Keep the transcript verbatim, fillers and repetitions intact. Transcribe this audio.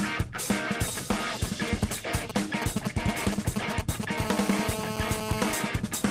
(no speech)